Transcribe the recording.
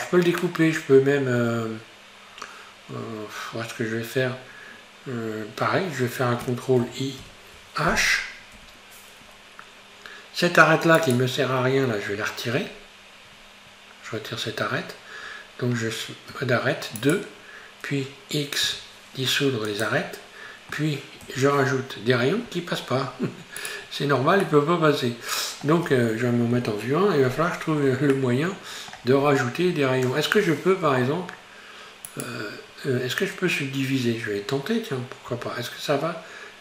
Je peux le découper, je peux même... voilà ce que je vais faire. Pareil, je vais faire un CTRL I, H. Cette arête là qui ne me sert à rien, là, je vais la retirer. Je retire cette arête. Donc je mode arête 2, puis X, dissoudre les arêtes, puis je rajoute des rayons qui ne passent pas. C'est normal, ils ne peuvent pas passer. Donc je vais me mettre en vue 1, et il va falloir que je trouve le moyen de rajouter des rayons. Est-ce que je peux par exemple, est-ce que je peux subdiviser? Je vais tenter, tiens, pourquoi pas. Est-ce que ça va